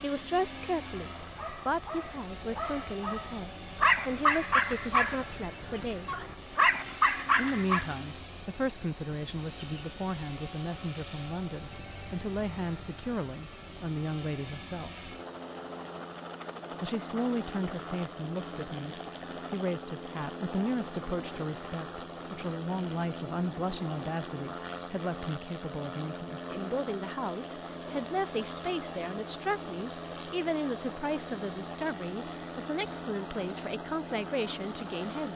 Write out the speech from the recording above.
He was dressed carefully, but his eyes were sunken in his head, and he looked as if he had not slept for days. In the meantime, the first consideration was to be beforehand with the messenger from London, and to lay hands securely on the young lady herself. As she slowly turned her face and looked at him, he raised his hat with the nearest approach to respect which a long life of unblushing audacity had left him capable of making. In building the house, he had left a space there that struck me, even in the surprise of the discovery, as an excellent place for a conflagration to gain head.